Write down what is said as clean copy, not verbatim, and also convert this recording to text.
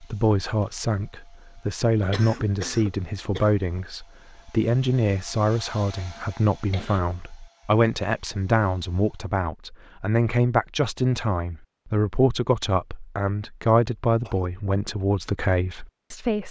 The boy's heart sank. The sailor had not been deceived in his forebodings. The engineer, Cyrus Harding, had not been found. I went to Epsom Downs and walked about, and then came back just in time. The reporter got up and, guided by the boy, went towards the cave. His face